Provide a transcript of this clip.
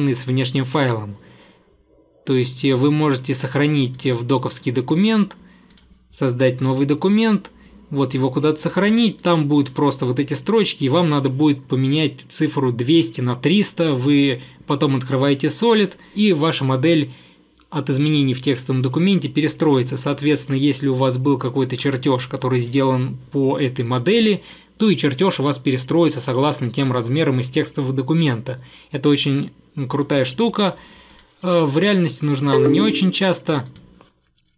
с внешним файлом. То есть вы можете сохранить в доковский документ, создать новый документ, вот его куда-то сохранить, там будут просто вот эти строчки, и вам надо будет поменять цифру 200 на 300, вы потом открываете Solid, и ваша модель от изменений в текстовом документе перестроится. Соответственно, если у вас был какой-то чертеж, который сделан по этой модели, то и чертеж у вас перестроится согласно тем размерам из текстового документа. Это очень крутая штука. В реальности нужна она не очень часто.